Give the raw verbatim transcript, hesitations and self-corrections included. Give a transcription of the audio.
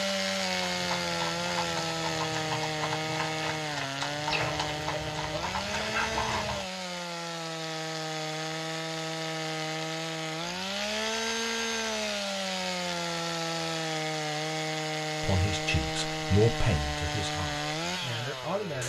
On his cheeks, more pain to his heart.